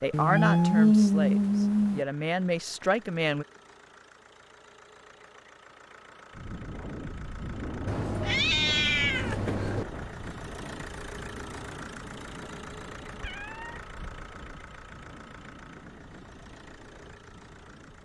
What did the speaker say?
They are not termed slaves, yet a man may strike a man with...